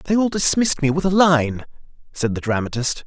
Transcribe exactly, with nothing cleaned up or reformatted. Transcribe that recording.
"They all dismissed me with a line," said the dramatist.